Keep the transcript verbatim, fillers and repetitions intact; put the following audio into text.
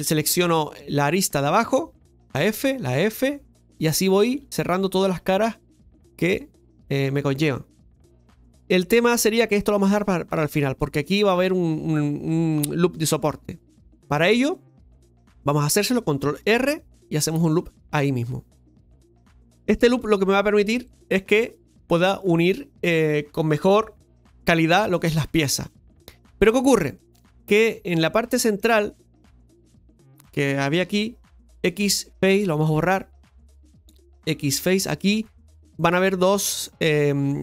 selecciono la arista de abajo, la F, la F, y así voy cerrando todas las caras que eh, me conllevan. El tema sería que esto lo vamos a dejar para, para el final, porque aquí va a haber un, un, un loop de soporte. Para ello, vamos a hacérselo, control R, y hacemos un loop ahí mismo. Este loop lo que me va a permitir es que pueda unir eh, con mejor calidad lo que es las piezas. Pero ¿qué ocurre? Que en la parte central que había aquí, X-Face, lo vamos a borrar. X-Face, aquí van a haber dos, eh,